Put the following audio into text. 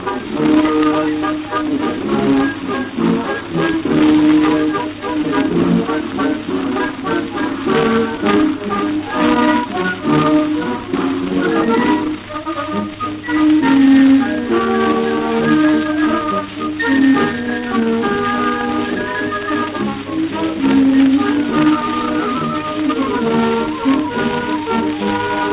(no speech)